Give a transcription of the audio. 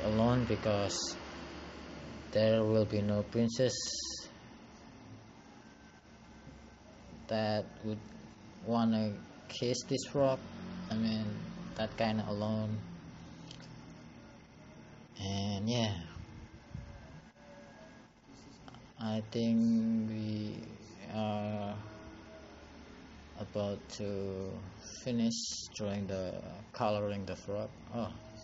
alone because there will be no princess that would wanna kiss this rock. I mean, that kinda alone. And yeah, I think we are about to finish drawing the coloring the frog.